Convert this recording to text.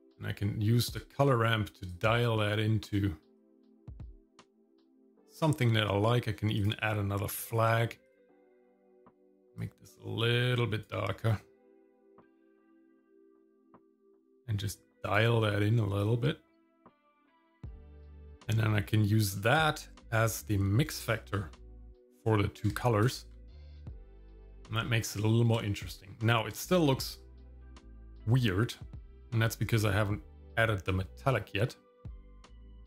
And I can use the color ramp to dial that into something that I like. I can even add another flag. Make this a little bit darker. And just dial that in a little bit. And then I can use that as the mix factor for the two colors. And that makes it a little more interesting. Now it still looks weird, and that's because I haven't added the metallic yet.